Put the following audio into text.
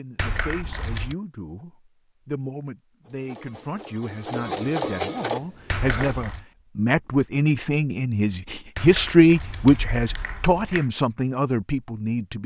in the face as you do. The moment they confront you has not lived at all, has never met with anything in his history which has taught him something other people need to be.